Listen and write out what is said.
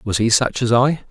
Was he such as I?